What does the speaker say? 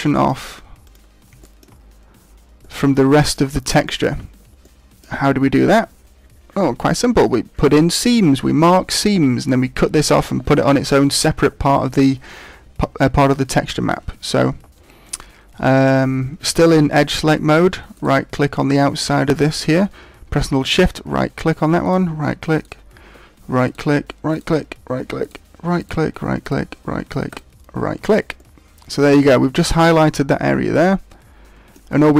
off from the rest of the texture. How do we do that? Oh, quite simple. We put in seams, we mark seams, and then we cut this off and put it on its own separate part of the texture map. So still in edge select mode, right click on the outside of this here, press and hold shift, right click on that one, right click, right click, right click, right click, right click, right click, right click, right click. So there you go, we've just highlighted that area there, and all we